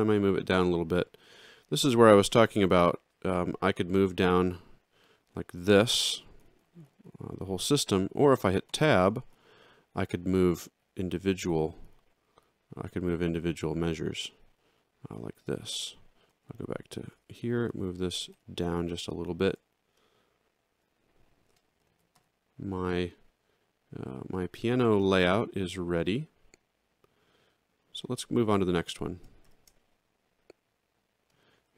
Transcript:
I might move it down a little bit. This is where I was talking about I could move down like this, the whole system, or if I hit tab, I could move individual measures like this. I'll go back to here, move this down just a little bit. My piano layout is ready. So let's move on to the next one.